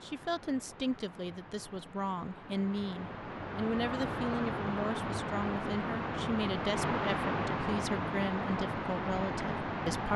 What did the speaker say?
She felt instinctively that this was wrong and mean, and whenever the feeling of remorse was strong within her, she made a desperate effort to please her grim and difficult relative.